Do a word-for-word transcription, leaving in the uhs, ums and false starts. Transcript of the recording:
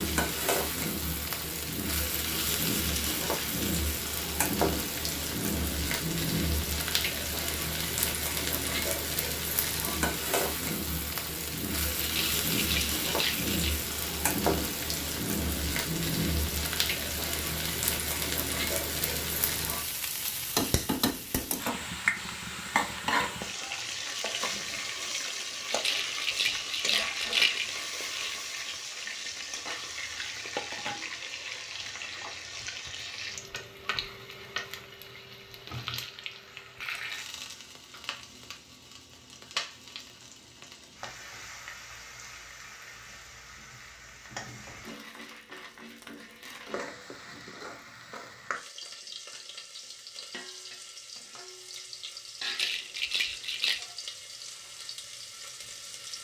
(no speech)